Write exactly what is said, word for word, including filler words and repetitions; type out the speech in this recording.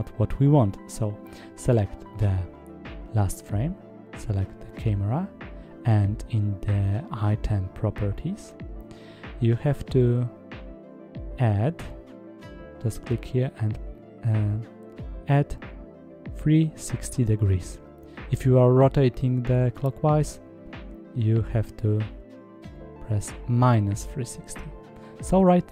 what we want. So select the last frame, select the camera, and in the item properties you have to add, just click here and uh, add three hundred sixty degrees. If you are rotating the clockwise, you have to press minus three hundred sixty. So right